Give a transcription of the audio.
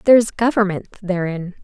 There's government therein.